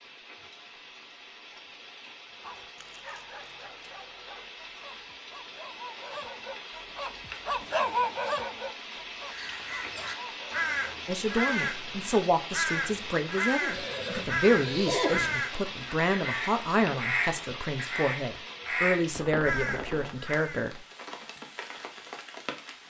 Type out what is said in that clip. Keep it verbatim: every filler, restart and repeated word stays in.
I should dorm it, and so walk the streets as brave as ever. At the very least, they should have put the brand of a hot iron on Hester Prynne's forehead. Early severity of the Puritan character.